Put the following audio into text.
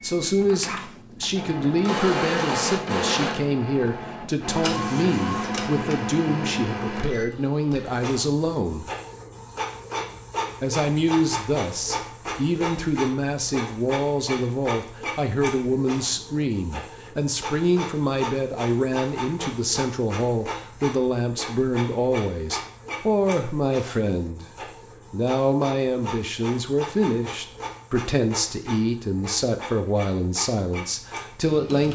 So soon as she could leave her bed of sickness, she came here to taunt me with the doom she had prepared, knowing that I was alone. As I mused thus, even through the massive walls of the vault, I heard a woman scream, and springing from my bed, I ran into the central hall where the lamps burned always. For, my friend, now my ambitions were finished, pretence to eat and sat for a while in silence, till at length